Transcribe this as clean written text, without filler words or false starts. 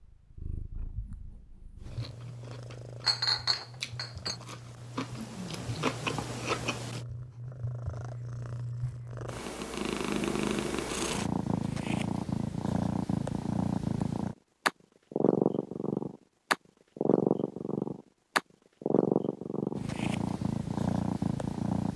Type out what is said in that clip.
(no speech)